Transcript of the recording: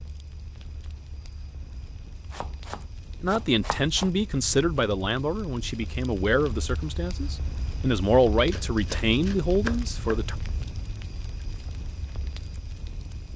not the intention be considered by the landowner when she became aware of the circumstances and his moral right to retain the holdings for the term?